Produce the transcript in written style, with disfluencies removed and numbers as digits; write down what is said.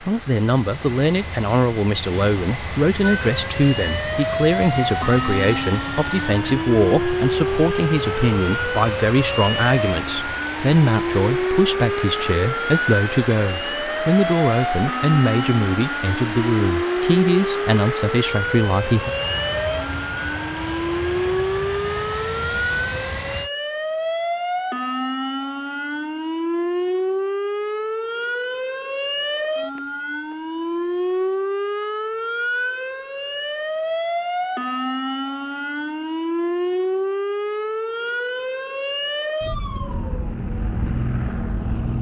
Of their number, the learned and Honourable Mr. Logan wrote an address to them, declaring his appropriation of defensive war and supporting his opinion by very strong arguments. Then Mountjoy pushed back his chair as though to go, when the door opened and Major Moody entered the room. Tedious and unsatisfactory life he had.